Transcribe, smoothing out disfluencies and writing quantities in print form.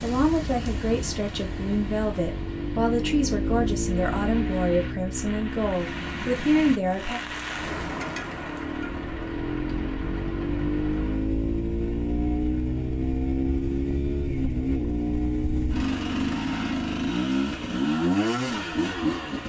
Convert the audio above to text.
The lawn looked like a great stretch of green velvet, while the trees were gorgeous in their autumn glory of crimson and gold, with here and there a patch